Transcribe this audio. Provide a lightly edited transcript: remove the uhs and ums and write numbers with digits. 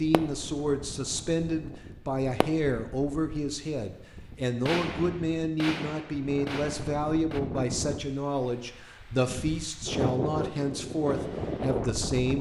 seeing the sword suspended by a hair over his head. And though a good man need not be made less valuable by such a knowledge, the feasts shall not henceforth have the same